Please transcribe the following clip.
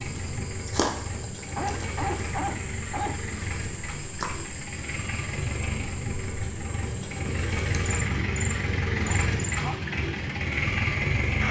(no speech)